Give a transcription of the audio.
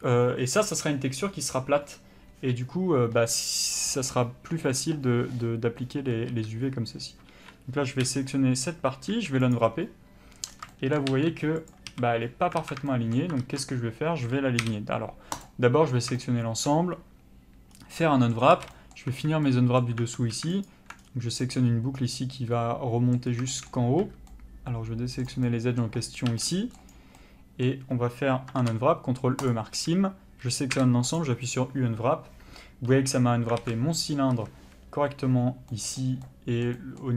Et ça sera une texture qui sera plate. Et du coup, ça sera plus facile d'appliquer les UV comme ceci. Donc là, je vais sélectionner cette partie, je vais l'unwrapper. Et là, vous voyez que elle n'est pas parfaitement alignée. Donc, qu'est-ce que je vais faire? Je vais l'aligner. Alors, d'abord, je vais sélectionner l'ensemble, faire un unwrap. Je vais finir mes unwraps du dessous ici. Donc, je sélectionne une boucle ici qui va remonter jusqu'en haut. Alors, je vais désélectionner les edges en question ici. Et on va faire un unwrap, CTRL-E, marque sim. Je sélectionne l'ensemble, j'appuie sur U-Unwrap. Vous voyez que ça m'a unwrappé mon cylindre correctement ici et au